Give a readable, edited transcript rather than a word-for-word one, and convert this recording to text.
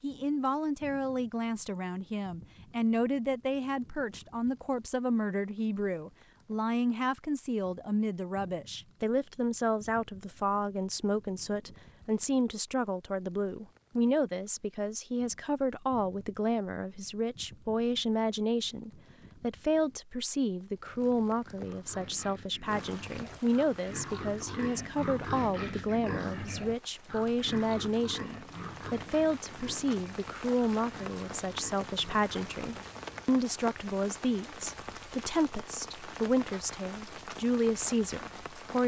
He involuntarily glanced around him, and noted that they had perched on the corpse of a murdered Hebrew, lying half concealed amid the rubbish. They lift themselves out of the fog and smoke and soot, and seem to struggle toward the blue. We know this because he has covered all with the glamour of his rich, boyish imagination that failed to perceive the cruel mockery of such selfish pageantry. We know this because he has covered all with the glamour of his rich, boyish imagination that failed to perceive the cruel mockery of such selfish pageantry. Indestructible as these, the Tempest, the Winter's Tale, Julius Caesar,